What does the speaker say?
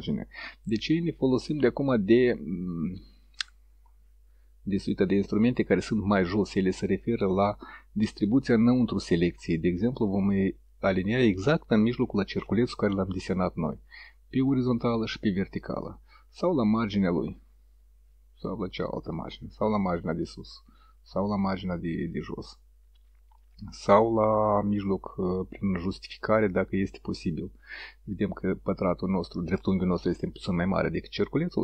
De ce ne folosim de acum de suita de instrumente care sunt mai jos? Ele se referă la distribuția înăuntru selecției. De exemplu, vom alinia exact în mijlocul la cerculețul care l-am desenat noi, pe orizontală și pe verticală, sau la marginea lui, sau la cealaltă margine, sau la marginea de sus, sau la marginea de jos, sau la mijloc prin justificare dacă este posibil. Vedem că pătratul nostru, dreptunghiul nostru este puțin mai mare decât cerculețul,